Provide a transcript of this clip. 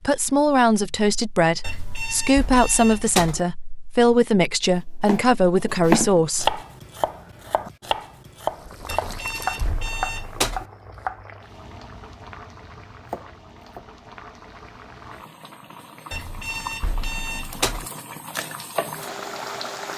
Put small rounds of toasted bread, scoop out some of the center, fill with the mixture, and cover with the curry sauce.